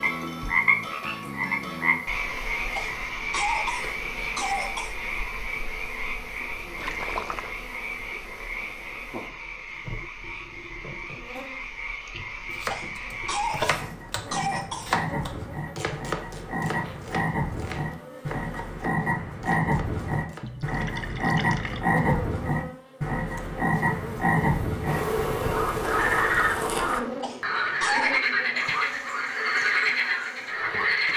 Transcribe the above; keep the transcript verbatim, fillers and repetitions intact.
(no speech)